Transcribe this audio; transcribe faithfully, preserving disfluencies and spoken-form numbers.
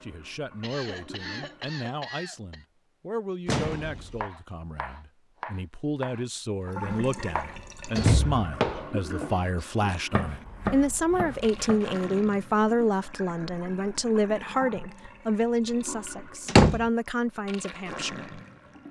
She has shut Norway to me, and now Iceland. Where will you go next, old comrade? And he pulled out his sword and looked at it, and smiled as the fire flashed on it. In the summer of eighteen eighty, my father left London and went to live at Harding, a village in Sussex, but on the confines of Hampshire.